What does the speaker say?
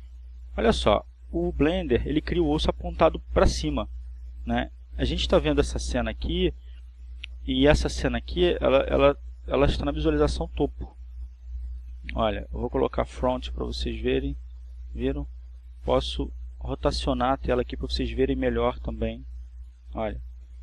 Olha só, o Blender ele cria o osso apontado para cima, né? A gente está vendo essa cena aqui, e essa cena aqui, ela está na visualização topo. Olha, eu vou colocar front para vocês verem. Viram? Posso rotacionar a tela aqui para vocês verem melhor também. Olha,